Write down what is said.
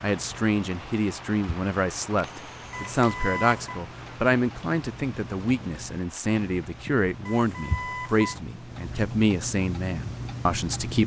I had strange and hideous dreams whenever I slept. It sounds paradoxical, but I am inclined to think that the weakness and insanity of the curate warned me, braced me, and kept me a sane man. Precautions to keep